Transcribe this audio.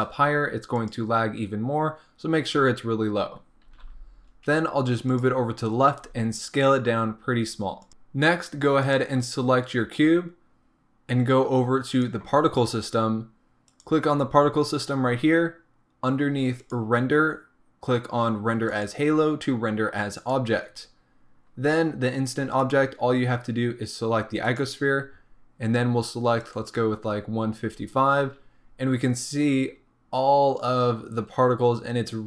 Up higher, it's going to lag even more, so make sure it's really low. Then I'll just move it over to the left and scale it down pretty small. Next, go ahead and select your cube and go over to the particle system. Click on the particle system right here. Underneath render, click on render as halo to render as object. Then the instant object, all you have to do is select the icosphere, and then we'll select, let's go with like 155, and we can see all of the particles, and it's